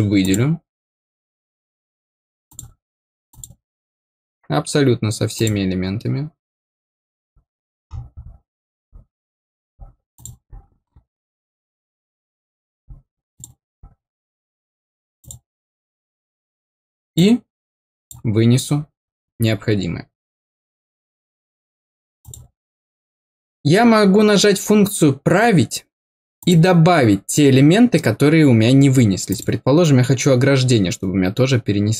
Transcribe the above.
выделю. Абсолютно со всеми элементами. И вынесу необходимое. Я могу нажать функцию «Править» и добавить те элементы, которые у меня не вынеслись. Предположим, я хочу ограждение, чтобы у меня тоже перенесли.